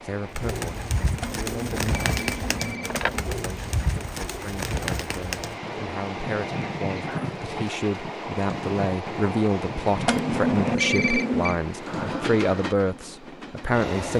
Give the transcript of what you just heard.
They're a purple. How imperative it was that he should, without delay, reveal the plot that threatened the ship lines and 3 other berths, apparently